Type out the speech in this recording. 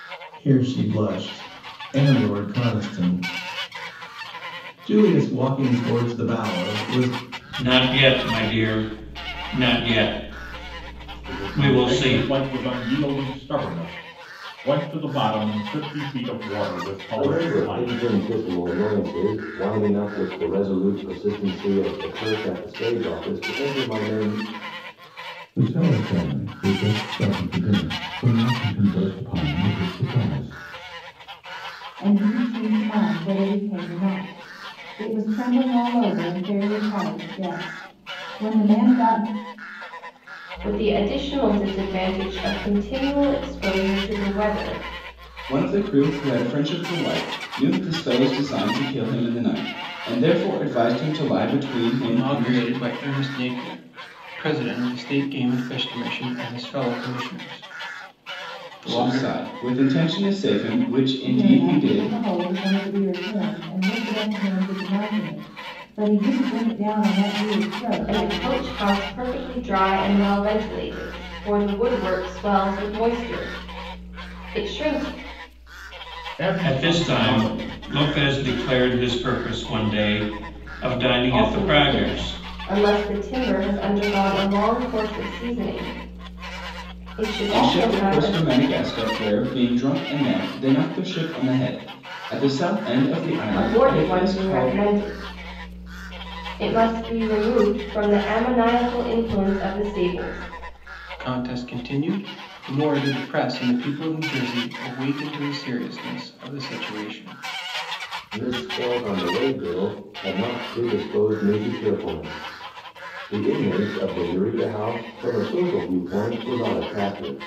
Here she blushed, and Lord Coniston. Julius, walking towards the bower, was... Not yet, my dear. Not yet. We will see. The flight was unyielding stubbornness. Went to the bottom in 50 feet of water with power light. Infinitesimal annoyances, winding up with the resolute persistency of the clerk at the stage office to enter my name. The Sellers family, who just started for dinner, were not to converse upon Mrs. surprise. And you seemed fine the lady came back. It was trembling all over and fairly tight, yes. When the man got... With the additional disadvantage of continual exposure to the weather. One of the crew who had a friendship for White knew that this fellow was designed to kill him in the night, and therefore advised him to lie between him. Inaugurated by Ernest Napier, President of the State Game and Fish Commission, and his fellow commissioners. Alongside, with intention to save him, which indeed he did. But he didn't bring it down on that weird throat. And the coach house perfectly dry and well ventilated, for the woodwork swells with moisture. It shrinks. At this time, Lopez declared his purpose one day of dining at the Braggers. Unless the timber has undergone a long course of seasoning. It should also have a romantic aspect there, being drunk and mad, they knocked their ship on the head. At the south end of the island, a place called... It must be removed from the ammoniacal influence of the stables. The contest continued. The more did the press and the people of New Jersey awakened to the seriousness of the situation. This fault on the way girl had not predisposed me to cheerfulness. The inmates of the Eureka House, from a social viewpoint, were not attractive.